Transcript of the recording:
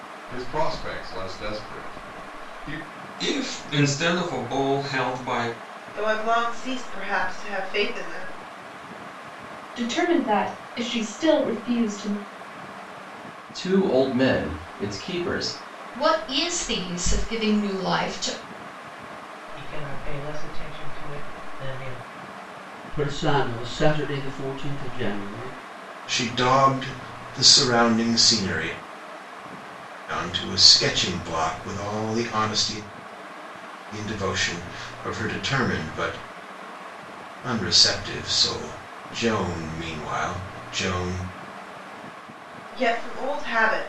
his prospects less desperate. If, instead of a ball held by... Though I've long ceased perhaps to have faith in them. Determined that, if she still refused to... 2 old men, its keepers. What is the use of giving new life to... You cannot pay less attention to it than him. Persano, Saturday the 14th of January. She daubed the surrounding scenery onto a sketching block with all the honesty and devotion of her determined but unreceptive soul. Joan, meanwhile, Yet from old habit,